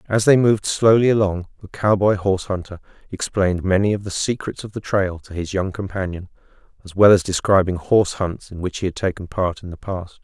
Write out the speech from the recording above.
As they moved slowly along, the cowboy horse hunter explained many of the secrets of the trail to his young companion, as well as describing horse hunts in which he had taken part in the past.